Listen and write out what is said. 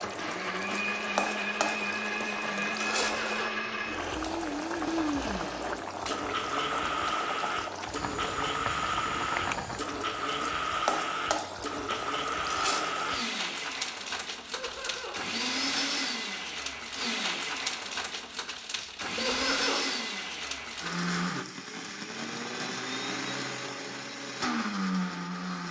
(no speech)